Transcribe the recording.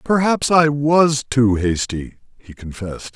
"Perhaps I was too hasty," he confessed.